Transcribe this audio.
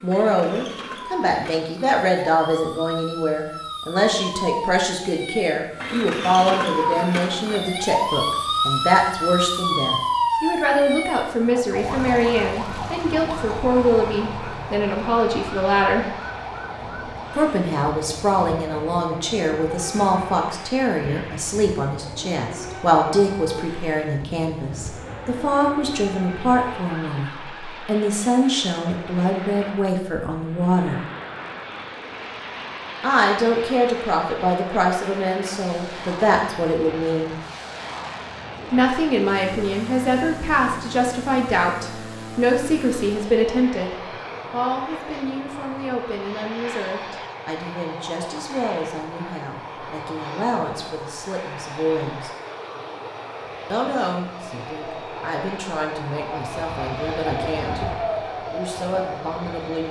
Moreover, come back, Binky. That red dove isn't going anywhere. Unless you take precious good care, you will fall under the damnation of the checkbook, and that's worse than death. You would rather look out for misery for Marianne, and guilt for poor Willoughby, than an apology for the latter. Torpenhow was sprawling in a long chair with a small fox terrier asleep on his chest, while Dick was preparing a canvas. The fog was driven apart for a moment, and the sun shone a blood-red wafer on the water. I don't care to profit by the price of a man's soul, but that's what it would mean. Nothing, in my opinion, has ever passed to justify doubt. No secrecy has been attempted. All has been uniformly open and unreserved. I did him just as well as I knew how, making allowance for the slickness of Williams. No, said Dick. I've been trying to make myself angry, but I can't. You're so abominably